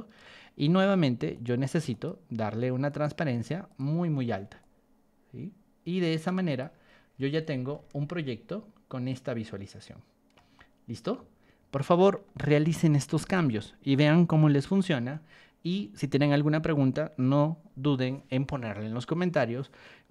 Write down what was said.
Y nuevamente yo necesito darle una transparencia muy alta, ¿sí? Y de esa manera yo ya tengo un proyecto con esta visualización. ¿Listo? Por favor, realicen estos cambios y vean cómo les funciona. Y si tienen alguna pregunta, no duden en ponerla en los comentarios